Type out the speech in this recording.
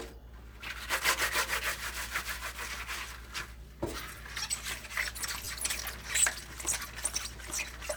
(no speech)